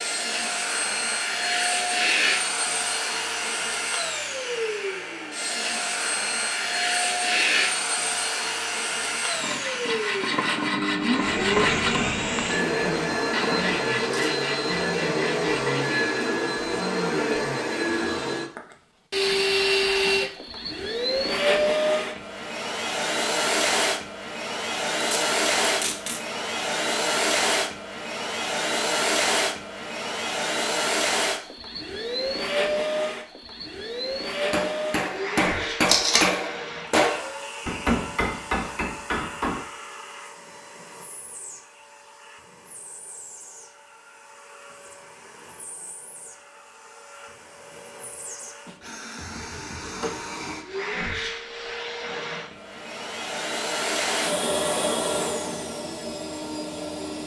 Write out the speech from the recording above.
(no speech)